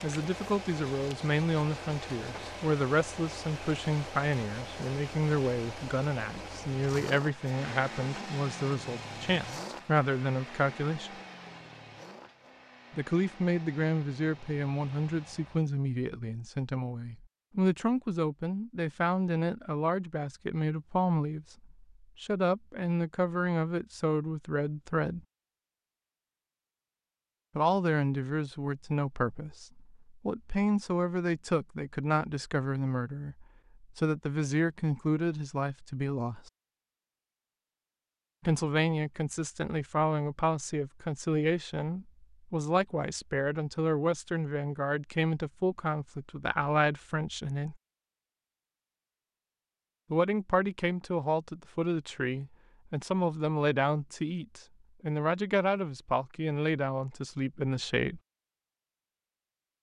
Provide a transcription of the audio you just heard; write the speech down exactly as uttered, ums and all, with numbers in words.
As the difficulties arose mainly on the frontiers, where the restless and pushing pioneers were making their way with gun and axe, nearly everything that happened was the result of chance, rather than of calculation. The Caliph made the Grand Vizier pay him one hundred sequins immediately and sent him away. When the trunk was open, they found in it a large basket made of palm leaves, shut up, and the covering of it sewed with red thread. But all their endeavors were to no purpose. What pains soever they took, they could not discover the murderer, so that the Vizier concluded his life to be lost. Pennsylvania, consistently following a policy of conciliation, was likewise spared until her western vanguard came into full conflict with the allied French and Indians. The wedding party came to a halt at the foot of the tree, and some of them lay down to eat, and the Rajah got out of his palki and lay down to sleep in the shade.